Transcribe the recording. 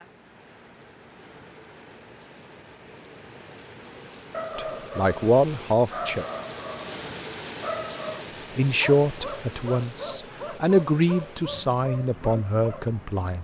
Like one half-choked. In short, at once, and agreed to sign upon her compliance.